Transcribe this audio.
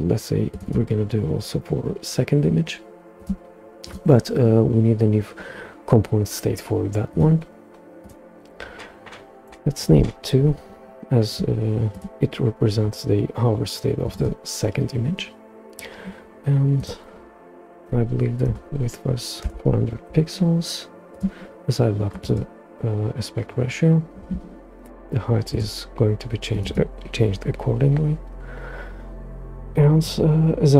let's say we're gonna do also for second image, but we need a new component state for that one. Let's name it 2, as it represents the hover state of the second image, and I believe the width was 400 pixels. As I locked the aspect ratio, the height is going to be changed accordingly. And as